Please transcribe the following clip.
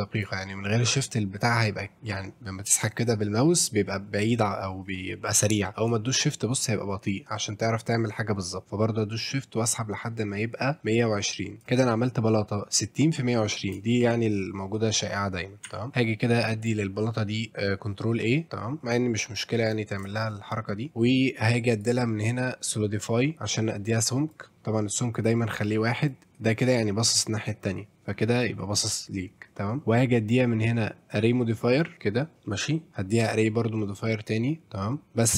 دقيقة يعني من غير الشيفت البتاع هيبقى يعني لما تسحب كده بالماوس بيبقى بعيد او بيبقى سريع، اول ما تدوس شيفت بص هيبقى بطيء عشان تعرف تعمل حاجة بالظبط. فبرضه ادوس شيفت واسحب لحد ما يبقى 120 كده. انا عملت بلاطة 60 في 120 دي يعني الموجودة الشائعة دايما. تمام، هاجي كده ادي للبلاطة دي كنترول ايه. تمام، مع ان مش مشكلة يعني تعمل لها الحركة دي، وهاجي اديلها من هنا سوليديفاي عشان اديها سمك. طبعا السمك دايما خليه 1 ده كده يعني باصص الناحية التانية، فكده يبقى باصص ليك. تمام، وهاجي اديها من هنا اري موديفاير كده ماشي، هديها اري برضو موديفاير تاني. تمام، بس